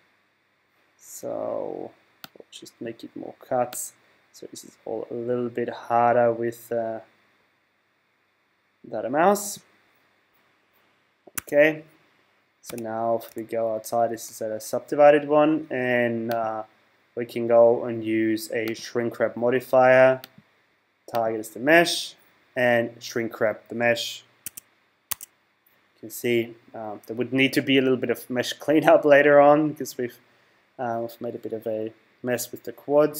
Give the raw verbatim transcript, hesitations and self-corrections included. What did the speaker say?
So we'll just make it more cuts. So this is all a little bit harder with uh, that mouse. Okay, so now if we go outside, this is a subdivided one, and uh, we can go and use a shrink wrap modifier. Target is the mesh, and shrink wrap the mesh. You can see um, there would need to be a little bit of mesh cleanup later on because we've, uh, we've made a bit of a mess with the quads.